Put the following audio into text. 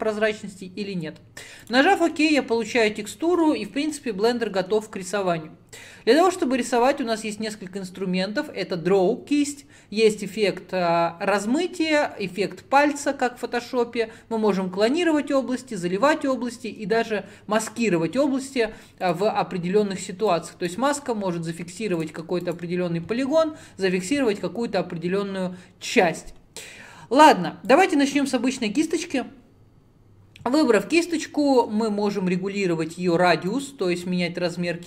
прозрачности или нет. Нажав ОК, я получаю текстуру, и в принципе Blender готов к рисованию. Для того, чтобы рисовать, у нас есть несколько инструментов. Это Draw, кисть, есть эффект размытия, эффект пальца, как в Photoshop. Мы можем клонировать области, заливать области и даже маскировать области в определенных ситуациях. То есть маска может зафиксировать какой-то определенный полигон, зафиксировать какую-то определенную часть. Ладно, давайте начнем с обычной кисточки. Выбрав кисточку, мы можем регулировать ее радиус, то есть менять размер